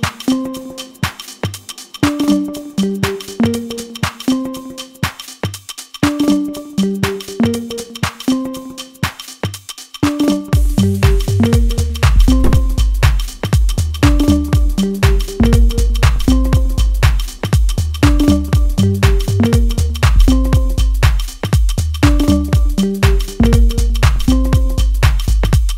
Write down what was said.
(no speech)